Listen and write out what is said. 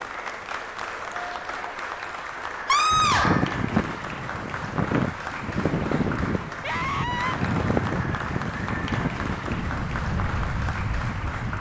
(no speech)